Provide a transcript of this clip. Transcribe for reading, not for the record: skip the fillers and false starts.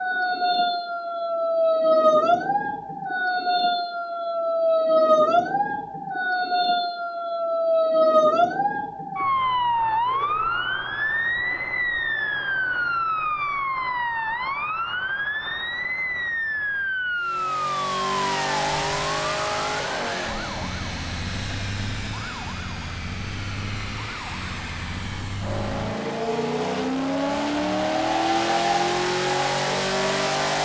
(no speech)